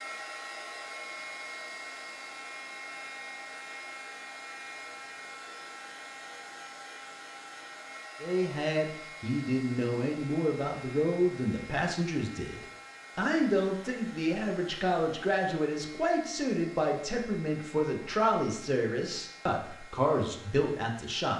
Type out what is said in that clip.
He didn't know any more about the road than the passengers did. I don't think the average college graduate is quite suited by temperament for the trolley service. But cars built at the shop